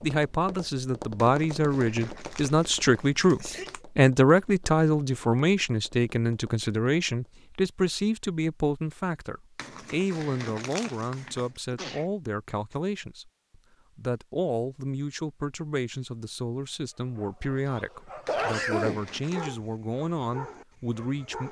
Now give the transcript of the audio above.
The hypothesis that the bodies are rigid is not strictly true, and directly tidal deformation is taken into consideration, it is perceived to be a potent factor, able in the long run to upset all their calculations, that all the mutual perturbations of the solar system were periodic, that whatever changes were going on would reach